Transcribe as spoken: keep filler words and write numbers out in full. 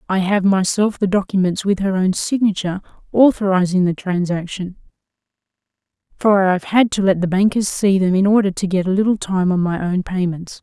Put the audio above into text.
I have myself the documents with her own signature authorizing the transaction, for I've had to let the bankers see them in order to get a little time on my own payments.